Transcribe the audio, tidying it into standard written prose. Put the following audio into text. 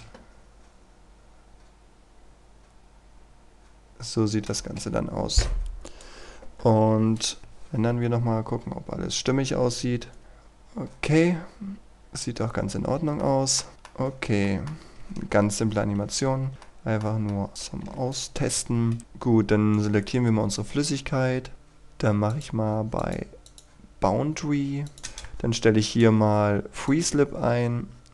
So sieht das Ganze dann aus. Und wenn dann wir nochmal gucken, ob alles stimmig aussieht. Okay, sieht auch ganz in Ordnung aus. Okay, ganz simple Animation. Einfach nur zum Austesten. Gut, dann selektieren wir mal unsere Flüssigkeit. Dann mache ich mal bei Boundary. Dann stelle ich hier mal FreeSlip ein.